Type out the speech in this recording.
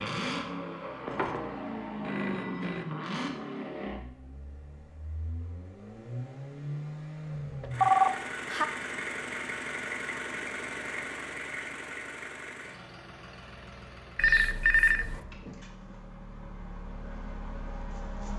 (no speech)